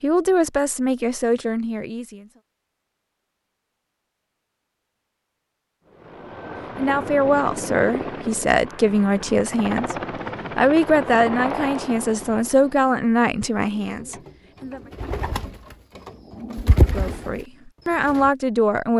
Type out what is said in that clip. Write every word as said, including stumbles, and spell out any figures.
He will do his best to make your sojourn here easy until. And now farewell, sir, he said, giving Ortiz hand. I regret that an unkind chance has thrown so gallant a knight into my hands, and that my go free. He unlocked the door and